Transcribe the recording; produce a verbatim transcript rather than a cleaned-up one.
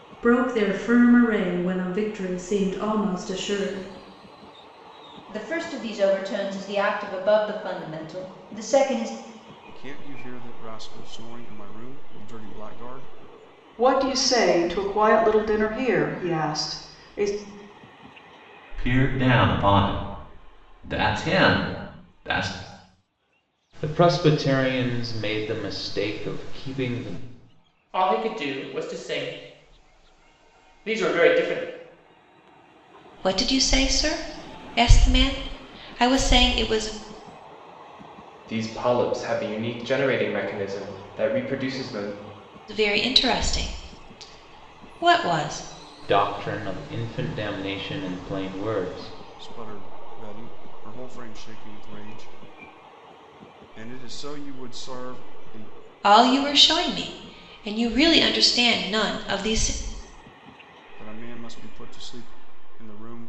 broke their firm array when a victory seemed almost assured. The first of these overtones is the octave above the fundamental. The second is... Can't you hear that rascal snoring in my room, the dirty blackguard? What do you say to a quiet little dinner here, he asked. A... Peered down upon him. That's him. That's... The Presbyterians made the mistake of keeping the... All he could do was to sing. These were very different. What did you say, sir? Asked the man. I was saying it was... These polyps have a unique generating mechanism that reproduces them. Very interesting. What was? Doctrine of infant damnation in plain words. Sputtered Betty, her whole frame shaking with rage. And it is so you would serve in... All you were showing me, and you really understand none of these... That a man must be put to sleep in the room